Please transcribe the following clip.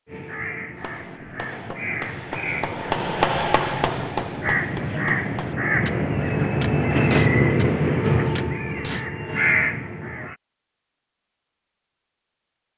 (no speech)